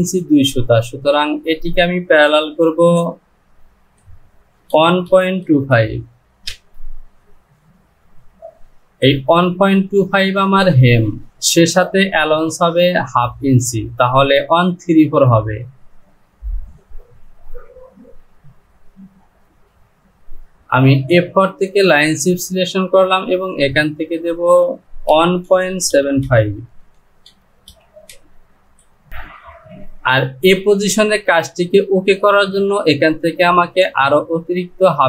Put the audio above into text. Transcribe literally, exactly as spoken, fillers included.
ইঞ্চি দুই সুতা, সুতরাং এটিকে আমি প্যারালাল করব ওয়ান পয়েন্ট টু ফাইভ। এই ওয়ান পয়েন্ট টু ফাইভ আমার হেম, সে সাথে অ্যালাউন্স হবে হাফ ইঞ্চি, তাহলে ওয়ান থ্রি ফোর হবে। আমি এফ ফোর থেকে লাইন শিফট সিলেকশন করলাম এবং এখান থেকে দেব ওয়ান পয়েন্ট সেভেন ফাইভ। আর এই পজিশনের কাজটিকে ওকে করার জন্য এখান থেকে আমাকে আরো অতিরিক্ত হাফ